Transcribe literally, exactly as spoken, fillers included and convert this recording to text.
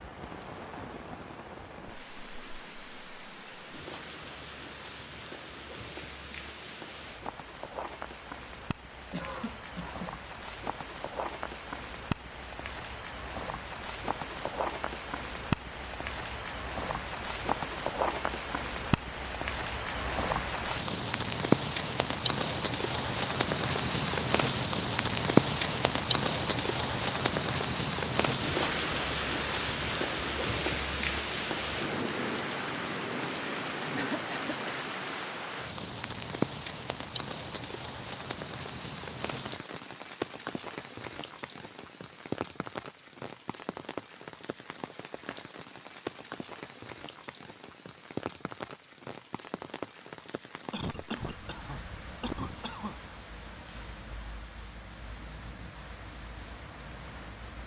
(no speech)